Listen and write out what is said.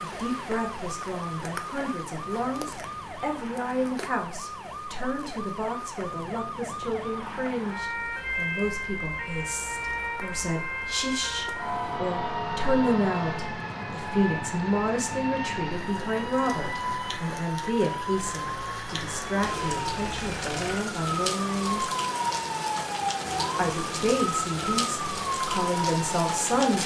Deep breath was drawn by hundreds of lungs. Every eye in the house turned to the box where the luckless children cringed, and most people hissed, or said, "Sheesh," or turned them out. The Phoenix modestly retreated behind Robert, and Anthea hastened to distract the attention of the land by murmuring, "I would fain see beasts calling themselves sons